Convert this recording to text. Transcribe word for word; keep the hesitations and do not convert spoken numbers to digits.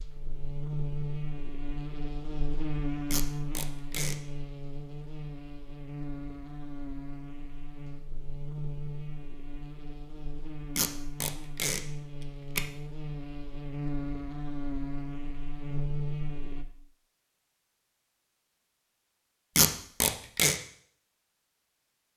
(no speech)